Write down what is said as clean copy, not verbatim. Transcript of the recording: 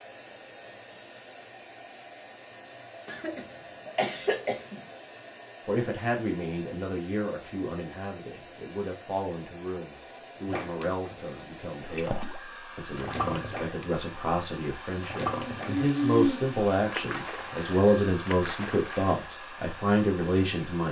For if it had remained another year or two uninhabited, it would have fallen to ruin, to which Morrel's turned to become pale. And so this unexpected reciprocity of friendship, in his most simple actions, as well as in his most secret thoughts, I find in relation to my